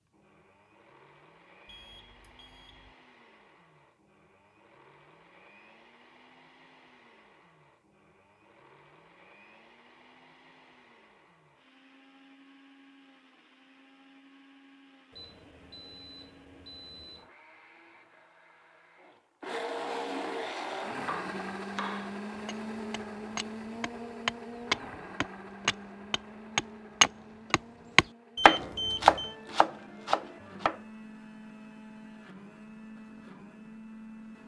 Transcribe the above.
(no speech)